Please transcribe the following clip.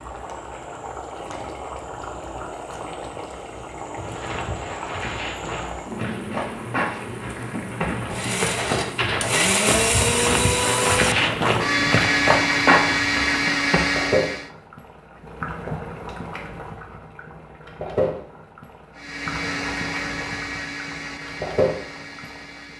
(no speech)